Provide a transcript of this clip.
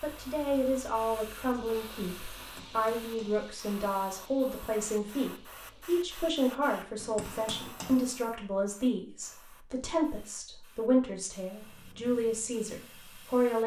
but today it is all a crumbling heap. Ivy, rooks, and daws hold the place in fee, each pushing hard for sole possession, indestructible as these. The Tempest, The Winter's Tale, Julius Caesar, Coriolanus,